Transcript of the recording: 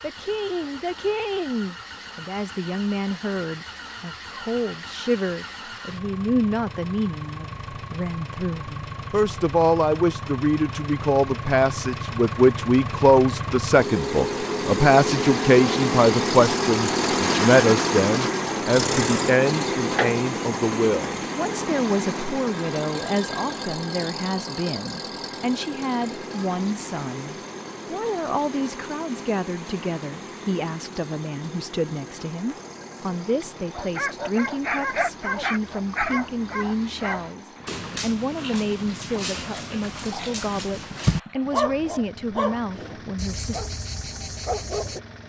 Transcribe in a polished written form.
The king! The king!" And as the young man heard, a cold shiver that he knew not the meaning of ran through him. First of all, I wish the reader to recall the passage with which we closed the second book, a passage occasioned by the question which met us then as to the end and aim of the will. Once there was a poor widow, as often there has been, and she had one son. "Why are all these crowds gathered together?" he asked of a man who stood next to him. On this they placed drinking cups fashioned from pink and green shells, and one of the maidens filled a cup from a crystal goblet and was raising it to her mouth when her sister